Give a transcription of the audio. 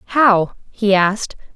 How? He asked,